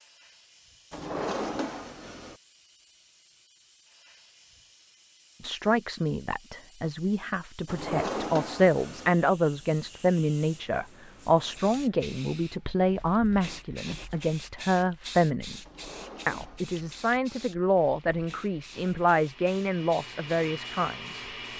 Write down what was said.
It strikes me that, as we have to protect ourselves and others against feminine nature, our strong game will be to play our masculine against her feminine. Now, it is a scientific law that increase implies gain and loss of various kinds.